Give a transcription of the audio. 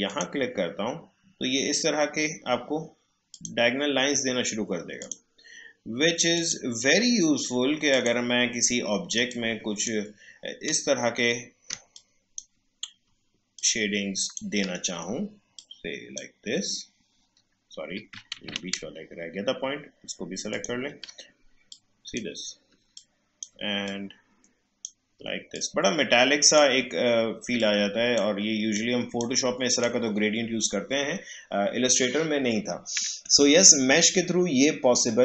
यहाँ क्लिक करता हूँ तो ये इस तरह के आपको डायगोनल लाइंस देना शुरू कर देगा, विच इज़ वेरी यूजफुल कि अगर मैं किसी ऑब्जेक्ट में कुछ इस तरह के शेडिंग्स देना चाहूँ, से लाइक दिस, सॉरी बीच वाला रह गया था पॉइंट, इसको भी सेलेक्ट कर लें, see this and like this, बड़ा मेटालिक सा एक फील आ जाता है। और ये यूजुअली हम फोटोशॉप में इस तरह का तो ग्रेडियंट यूज़ करते हैं, इलस्ट्रेटर में नहीं था। सो यस, मैश के थ्रू ये पॉसिबल